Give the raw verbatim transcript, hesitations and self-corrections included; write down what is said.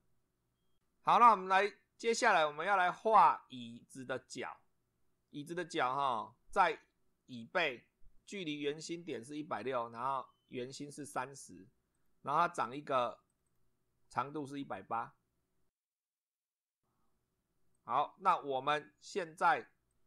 好，那我们来，接下来我们要来画椅子的脚。椅子的脚哈，在椅背，距离圆心点是一百六十，然后圆心是三十，然后它长一个长度是一百八十。好，那我们现在